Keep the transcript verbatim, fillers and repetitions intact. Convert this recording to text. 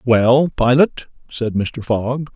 "Well, Pilot," said Mister Fogg,